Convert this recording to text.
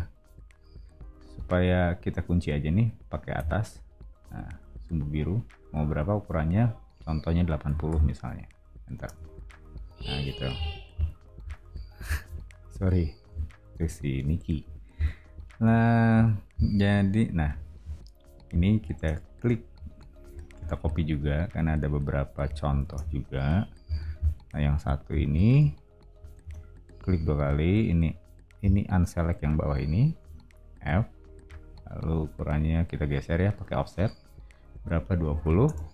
supaya kita kunci aja nih pakai atas. Nah, sumbu biru mau berapa ukurannya, contohnya 80 misalnya, enter. Nah gitu. Sorry, si Miki. Nah jadi, nah ini kita klik, kita copy juga karena ada beberapa contoh juga. Nah yang satu ini klik 2 kali, ini unselect yang bawah ini, F, lalu ukurannya kita geser ya pakai offset berapa, 20.